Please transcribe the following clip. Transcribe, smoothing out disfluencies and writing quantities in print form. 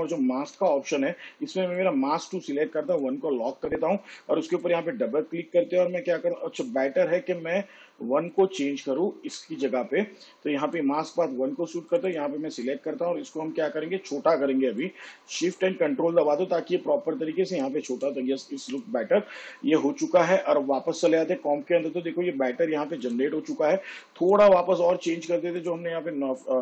और जो मास्क का ऑप्शन है इसमें मैं मेरा मास्क 2 सिलेक्ट करता हूँ, 1 को लॉक कर देता हूँ और उसके ऊपर यहाँ पे डबल क्लिक करते हैं और मैं क्या करूँ, अच्छा बेटर है कि मैं 1 को चेंज करूँ इसकी जगह पे। तो यहाँ पे मास्क पाथ 1 को शूट करता हूँ, यहाँ पे मैं सिलेक्ट करता हूँ और इसको हम क्या करेंगे, छोटा करेंगे। अभी शिफ्ट एंड कंट्रोल दबा दो ताकि ये प्रॉपर तरीके से यहाँ पे छोटा, तो यस इस लुक बेटर ये हो चुका है। और वापस चले आते कॉम्प के अंदर, तो देखो ये बेटर यहाँ पे जनरेट हो चुका है। थोड़ा वापस और चेंज कर देते, जो हमने यहाँ पे